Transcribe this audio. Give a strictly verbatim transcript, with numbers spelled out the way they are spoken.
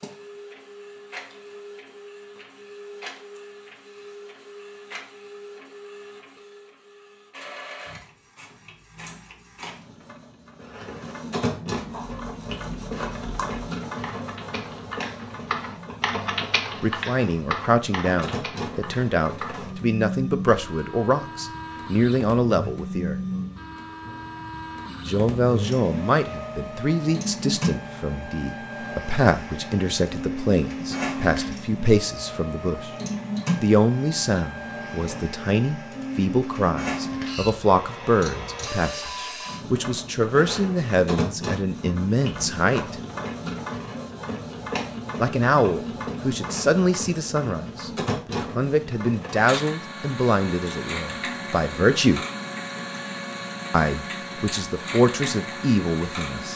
Reclining or crouching down, it turned out to be nothing but brushwood or rocks, nearly on a level with the earth. Jean Valjean might have been three leagues distant from D, a path which intersected the plains, passed a few paces from the bush. The only sound was the tiny, feeble cries of a flock of birds of passage, which was traversing the heavens at an immense height. Like an owl who should suddenly see the sunrise, the convict had been dazzled and blinded, as it were, by virtue, pride, which is the fortress of evil within us.